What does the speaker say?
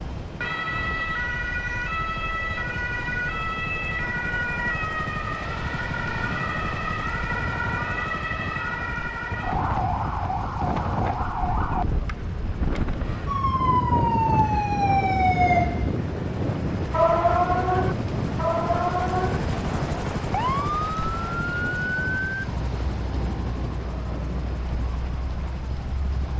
(no speech)